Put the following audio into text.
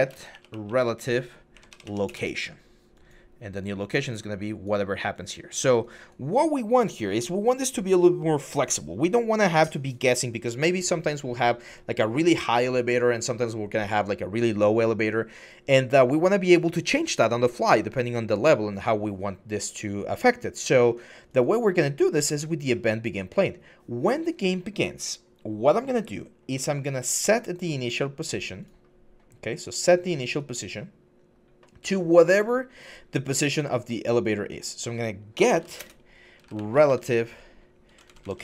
relative location. And the new location is going to be whatever happens here. So what we want here is we want this to be a little bit more flexible. We don't want to have to be guessing, because maybe sometimes we'll have like a really high elevator and sometimes we're going to have like a really low elevator. And we want to be able to change that on the fly depending on the level and how we want this to affect it. So the way we're going to do this is with the event begin plane. When the game begins, what I'm going to do is I'm going to set the initial position. Okay, so set the initial position to whatever the position of the elevator is. So I'm going to get relative